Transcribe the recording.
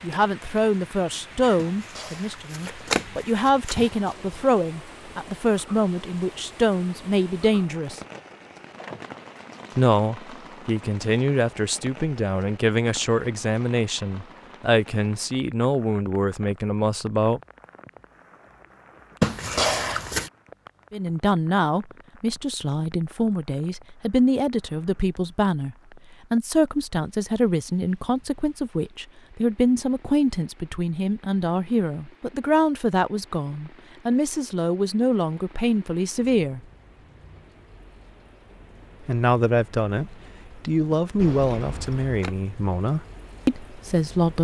You haven't thrown the first stone, said Mr. Rabbit, but you have taken up the throwing at the first moment in which stones may be dangerous. No, he continued after stooping down and giving a short examination. I can see no wound worth making a muss about. Been and done now. Mr. Slide in former days had been the editor of the People's Banner, and circumstances had arisen in consequence of which there had been some acquaintance between him and our hero. But the ground for that was gone, and Mrs. Lowe was no longer painfully severe. And now that I've done it, do you love me well enough to marry me, Mona? Says Lord